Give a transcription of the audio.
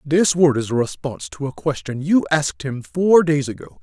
This word is a response to a question you asked him 4 days ago.